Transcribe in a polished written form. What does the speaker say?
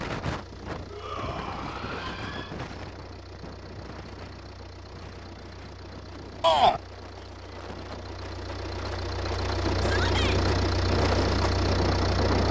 Oh!